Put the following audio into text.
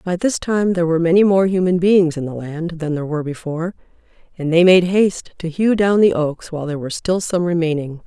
By this time there were many more human beings in the land than there were before, and they made haste to hew down the oaks while there were still some remaining.